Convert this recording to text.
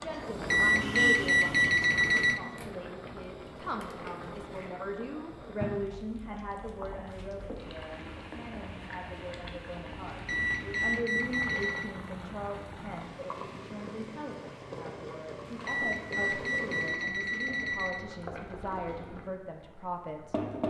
The revolution had the word under Robespierre, and Cannon had the word under Bonaparte. It was under Louis XVIII and Charles X that it was determined intelligence to have the word. These epochs are peculiar, and mislead the politicians who desire to convert them to profit.